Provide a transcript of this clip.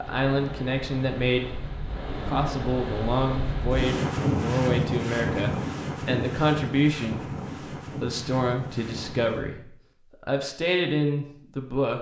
island connection that made possible the long voyage from Norway to America, and the contribution of Storm to discovery. I've stated in the book